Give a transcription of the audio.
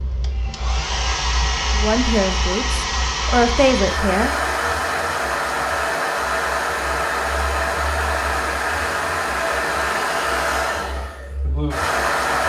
One pair of boots, or a favorite pair? Blue.